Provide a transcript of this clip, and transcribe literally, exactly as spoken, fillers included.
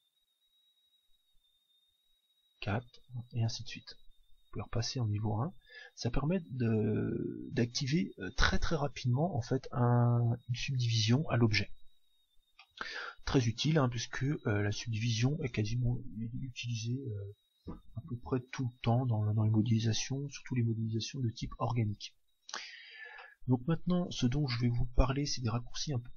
quatre, et ainsi de suite. Vous pouvez repasser en niveau un. Ça permet de d'activer très très rapidement en fait un, une subdivision à l'objet. Très utile hein, puisque euh, la subdivision est quasiment utilisée euh, à peu près tout le temps dans, dans les modélisations, surtout les modélisations de type organique. Donc maintenant, ce dont je vais vous parler, c'est des raccourcis un peu